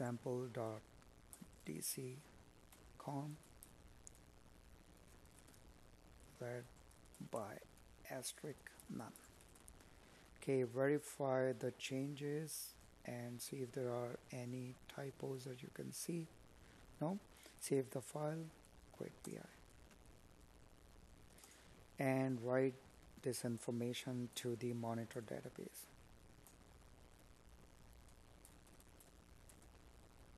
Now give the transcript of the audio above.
sample.dc.com led by *none. Okay, verify the changes and see if there are any typos that you can see. No, save the file, quit PI, and write this information to the monitor database.